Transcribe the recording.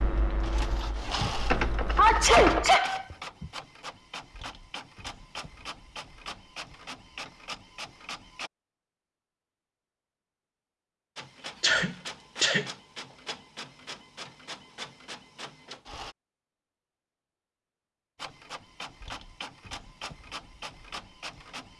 (no speech)